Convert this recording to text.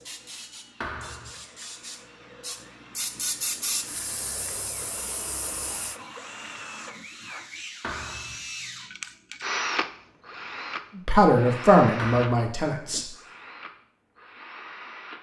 Pattern of farming among my tenants.